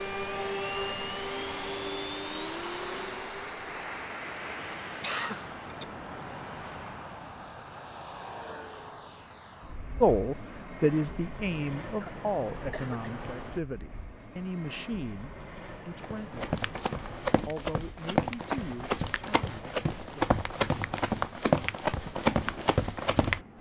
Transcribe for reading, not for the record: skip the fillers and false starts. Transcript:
Goal that is the aim of all economic activity. Any machine is rental, although it may continue